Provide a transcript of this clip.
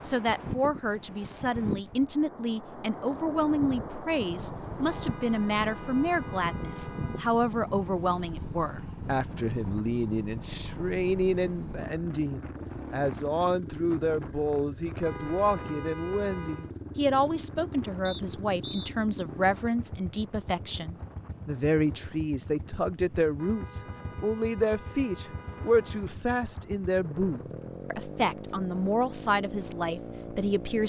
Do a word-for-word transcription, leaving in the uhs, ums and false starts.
so that for her to be suddenly, intimately, and overwhelmingly praised must have been a matter for mere gladness, however overwhelming it were. After him leaning and straining and bending, as on through their bowls he kept walking and wending. He had always spoken to her of his wife in terms of reverence and deep affection. The very trees they tugged at their roots, only their feet were too fast in their boots. Effect on the moral side of his life that he appears